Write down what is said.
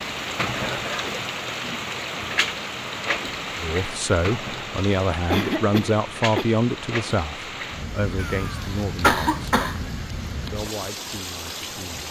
If so, on the other hand, it runs out far beyond it to the south, over against the northern parts, the wide sea line between them.